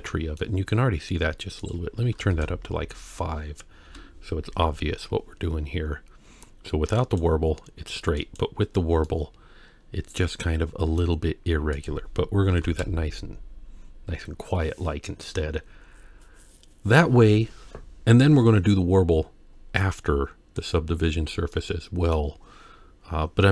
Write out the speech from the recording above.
tree of it, and you can already see that just a little bit. Let me turn that up to like 5 so it's obvious what we're doing here. So without the warble, it's straight, but with the warble, it's just kind of a little bit irregular. But we're going to do that nice and quiet like instead. That way, and then we're going to do the warble after the subdivision surface as well. But